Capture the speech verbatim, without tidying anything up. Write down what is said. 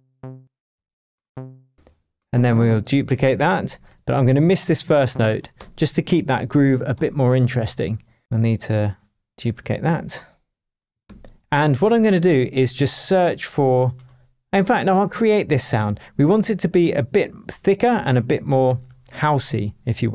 And then we'll duplicate that, but I'm going to miss this first note just to keep that groove a bit more interesting. I'll need to duplicate that. And what I'm going to do is just search for, in fact, no, I'll create this sound. We want it to be a bit thicker and a bit more housey, if you will.